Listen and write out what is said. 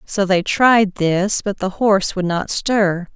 So they tried this, but the horse would not stir.